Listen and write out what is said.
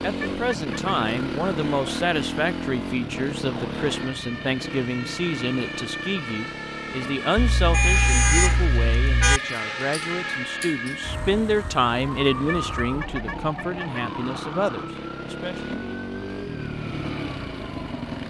At the present time, one of the most satisfactory features of the Christmas and Thanksgiving season at Tuskegee is the unselfish and beautiful way in which our graduates and students spend their time in administering to the comfort and happiness of others, especially